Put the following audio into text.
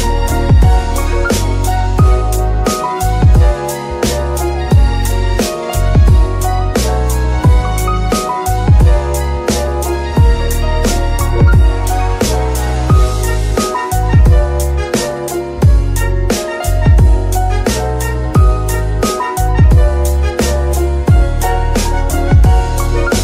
(no speech)